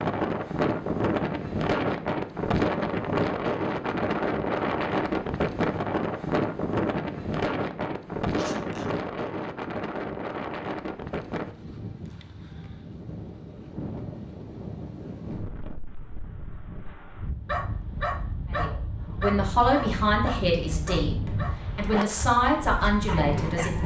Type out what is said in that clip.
Hey, when the hollow behind the head is deep and when the sides are undulated as if